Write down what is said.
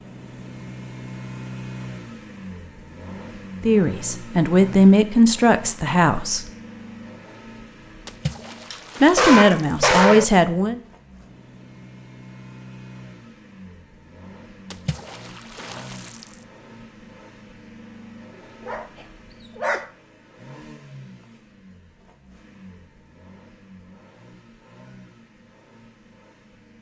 theories, and with them it constructs the house. Master Meadowmouse always had one